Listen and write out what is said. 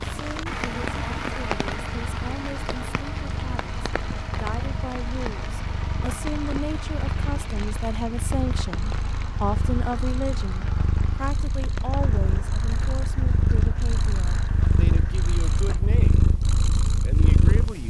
Soon in his activities, these almost instinctive habits, guided by rules, assume the nature of customs that have a sanction, often of religion, practically always of enforcement through the patriarch. They'd have given you a good name, and the agreeable you